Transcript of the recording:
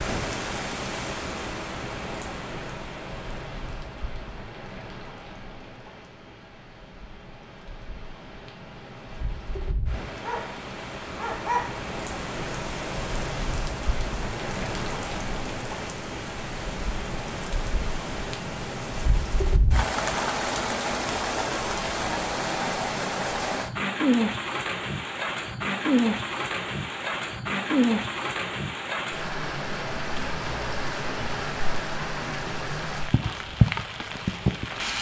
(no speech)